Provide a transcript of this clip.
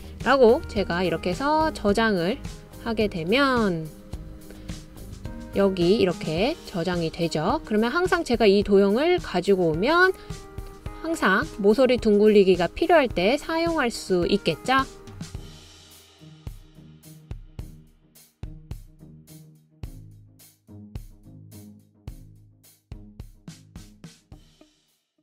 라고 제가 이렇게 해서 저장을 하게 되면 여기 이렇게 저장이 되죠. 그러면 항상 제가 이 도형을 가지고 오면 항상 모서리 둥글리기가 필요할 때 사용할 수 있겠죠.